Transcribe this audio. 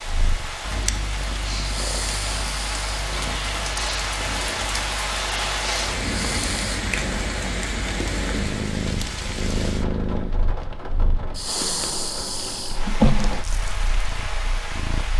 (no speech)